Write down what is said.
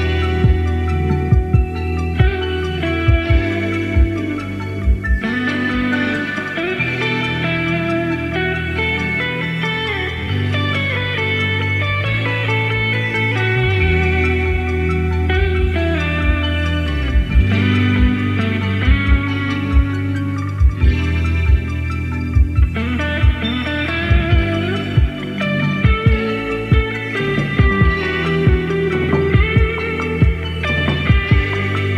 (no speech)